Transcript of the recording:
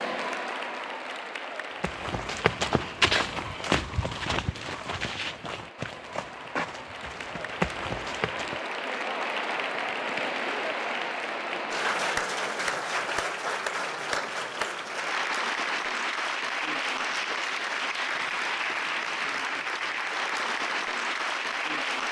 (no speech)